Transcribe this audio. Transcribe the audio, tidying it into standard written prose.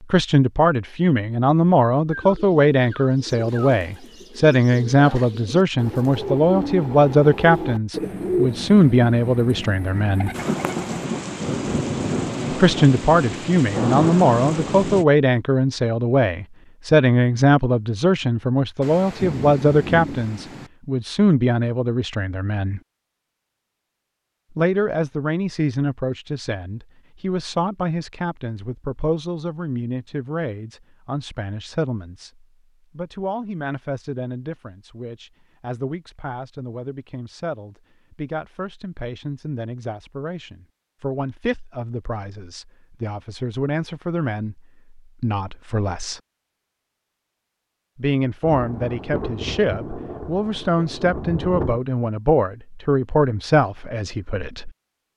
Christian departed fuming, and on the morrow the Clotho weighed anchor and sailed away, setting an example of desertion from which the loyalty of Blood's other captains would soon be unable to restrain their men. Christian departed fuming, and on the morrow the Clotho weighed anchor and sailed away, setting an example of desertion from which the loyalty of Blood's other captains would soon be unable to restrain their men. Later, as the rainy season approached its end, he was sought by his captains with proposals of remunerative raids on Spanish settlements. But to all he manifested an indifference which, as the weeks passed and the weather became settled, begot first impatience and then exasperation. For 1/5 of the prizes, the officers would answer for their men, not for less. Being informed that he kept his ship, Wolverstone stepped into a boat and went aboard, to report himself, as he put it.